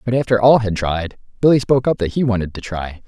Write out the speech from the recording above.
But after all had tried, Billy spoke up that he wanted to try.